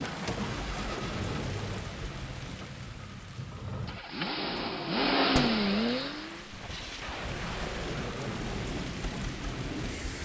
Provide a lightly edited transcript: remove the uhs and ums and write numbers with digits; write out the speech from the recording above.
(no speech)